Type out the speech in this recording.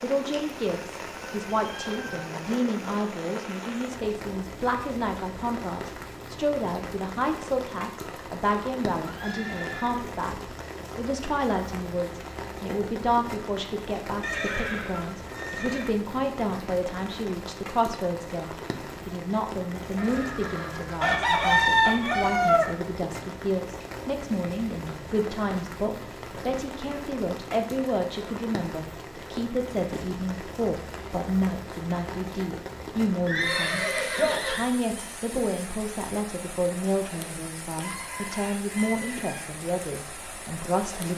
Little Jim Gibbs, his white teeth and gleaming eyeballs making his face seem as black as night by contrast, strode out with a high silk hat, a baggy umbrella, and in a carpet bag. It was twilight in the woods, and it would be dark before she could get back to the picnic grounds. It would have been quite dark by the time she reached the crossroads again. It had not been that the moon was beginning to rise and cast a faint whiteness over the dusky fields. Next morning, in Good Times book, Betty carefully wrote every word she could remember. Keith had said the evening before, but night the nightly deed. You know you can. Time yet to slip away and post that letter before the mail train goes by, returned with more interest than the others, and thrust her